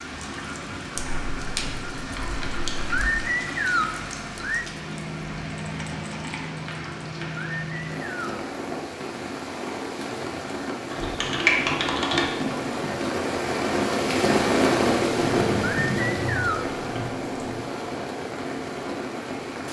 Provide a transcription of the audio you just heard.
(no speech)